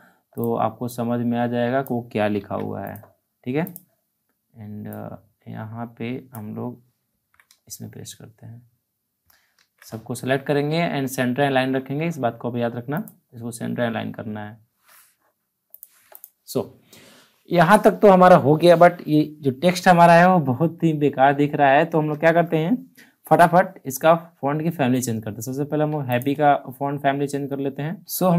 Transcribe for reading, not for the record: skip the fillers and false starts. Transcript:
तो आपको समझ में आ जाएगा कि वो क्या लिखा हुआ है, ठीक है। एंड यहाँ पे हम लोग इसमें पेस्ट करते हैं, सबको सेलेक्ट करेंगे एंड सेंटर लाइन रखेंगे। इस बात को आप याद रखना, इसको सेंटर लाइन करना है। यहाँ तक तो हमारा हो गया, बट ये जो टेक्स्ट हमारा है वो बहुत ही बेकार दिख रहा है। तो हम लोग क्या करते हैं, फटाफट इसका फॉन्ट की फैमिली चेंज करते हैं। सबसे पहले हम लोग हैप्पी का फॉन्ट फैमिली चेंज कर लेते हैं।